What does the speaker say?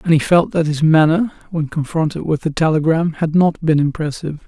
and he felt that his manner, when confronted with the telegram, had not been impressive.